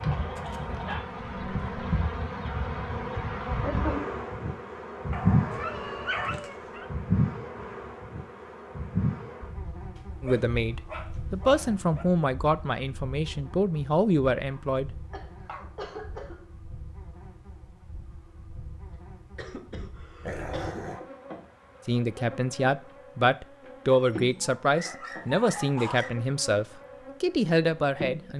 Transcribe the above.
With the maid. The person from whom I got my information told me how you were employed. Seeing the captain's yacht, but, to our great surprise, never seeing the captain himself. Kitty held up her head and